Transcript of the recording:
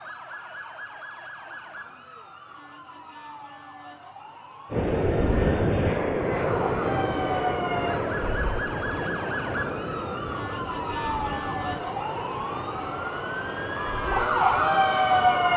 (no speech)